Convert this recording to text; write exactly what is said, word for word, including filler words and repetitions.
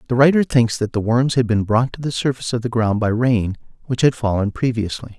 The writer thinks that the worms had been brought to the surface of the ground by rain, which had fallen previously.